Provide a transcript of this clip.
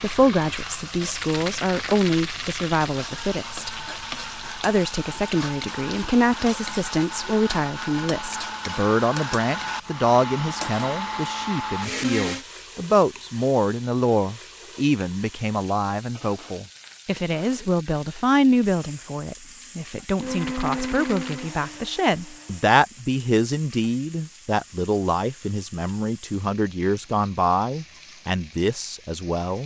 The full graduates of these schools are only the survival of the fittest. Others take a secondary degree and can act as assistants or retire from the list. The bird on the branch, the dog in his kennel, the sheep in the field, the boats moored in the Loire, even became alive and vocal. If it is, we'll build a fine new building for it. If it don't seem to prosper, we'll give you back the shed. Would that be his indeed, that little life in his memory 200 years gone by, and this as well?